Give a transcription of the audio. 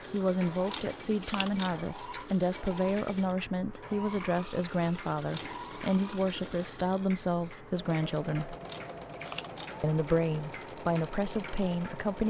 He was invoked at seed time and harvest, and as purveyor of nourishment he was addressed as grandfather, and his worshippers styled themselves his grandchildren. In the brain, by an oppressive pain accompanied